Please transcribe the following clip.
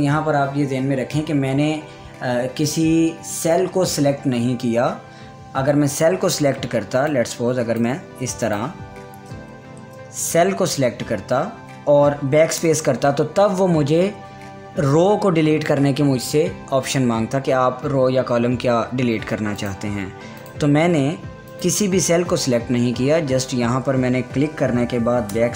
यहाँ पर आप ये ध्यान में रखें कि मैंने किसी सेल को सिलेक्ट नहीं किया। अगर मैं सेल को सिलेक्ट करता, लेट्स सपोज अगर मैं इस तरह सेल को सिलेक्ट करता और बैक स्पेस करता, तो तब वो मुझे रो को डिलीट करने की मुझसे ऑप्शन मांगता कि आप रो या कॉलम क्या डिलीट करना चाहते हैं। तो मैंने किसी भी सेल को सिलेक्ट नहीं किया, जस्ट यहाँ पर मैंने क्लिक करने के बाद बैक